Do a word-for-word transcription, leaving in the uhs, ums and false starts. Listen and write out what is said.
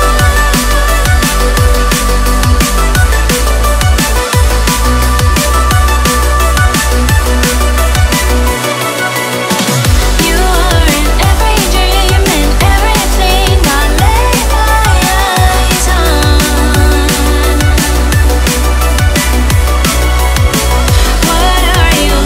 (no speech)